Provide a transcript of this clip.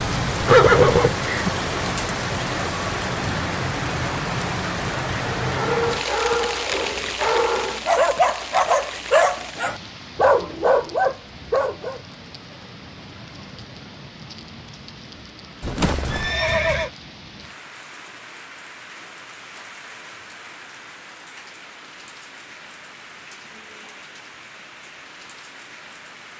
(no speech)